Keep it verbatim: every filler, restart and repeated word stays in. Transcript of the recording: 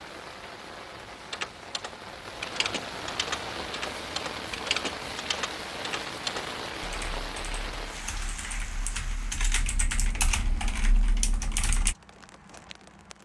(no speech)